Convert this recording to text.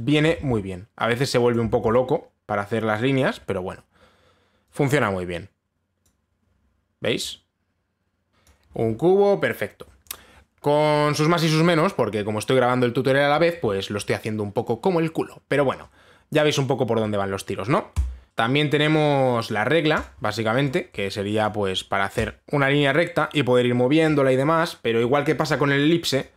viene muy bien. A veces se vuelve un poco loco para hacer las líneas, pero bueno, funciona muy bien. ¿Veis? Un cubo, perfecto. Con sus más y sus menos, porque como estoy grabando el tutorial a la vez, pues lo estoy haciendo un poco como el culo. Pero bueno, ya veis un poco por dónde van los tiros, ¿no? También tenemos la regla, básicamente, que sería pues para hacer una línea recta y poder ir moviéndola y demás, pero igual que pasa con el elipse,